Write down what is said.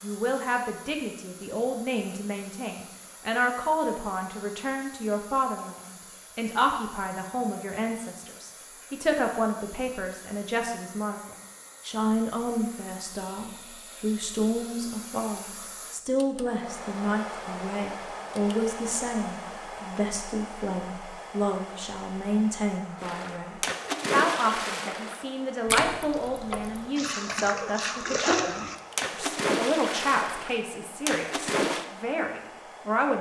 You will have the dignity of the old name to maintain, and are called upon to return to your fatherland and occupy the home of your ancestors. He took up one of the papers and adjusted his monocle. Shine on, fair star, through storms afar, still bless the nightful way, always the same, vestal flame, love shall maintain thy ray. How often had he seen the delightful old man amuse himself thus with the children? The little chap's case is serious, very, or I would